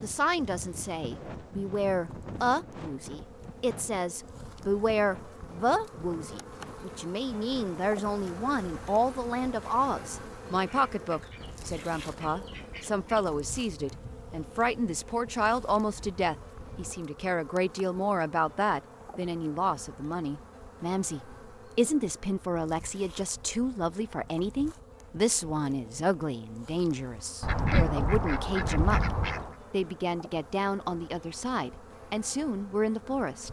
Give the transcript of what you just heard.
The sign doesn't say, beware a woozy. It says, beware the woozy, which may mean there's only one in all the land of Oz. My pocketbook, said Grandpapa. Some fellow has seized it and frightened this poor child almost to death. He seemed to care a great deal more about that than any loss of the money. Mamsie, isn't this pin for Alexia just too lovely for anything? This one is ugly and dangerous, or they wouldn't cage him up. They began to get down on the other side, and soon were in the forest.